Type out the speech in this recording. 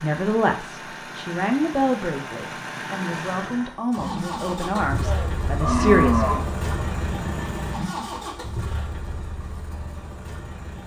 Nevertheless, she rang the bell bravely, and was welcomed almost with open arms by the serious people.